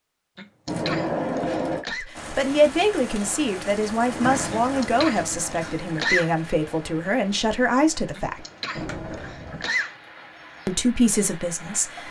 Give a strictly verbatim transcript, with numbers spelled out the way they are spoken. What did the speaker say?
But he had vaguely conceived that his wife must long ago have suspected him of being unfaithful to her and shut her eyes to the fact. Two pieces of business.